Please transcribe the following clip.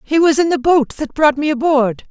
He was in the boat that brought me aboard.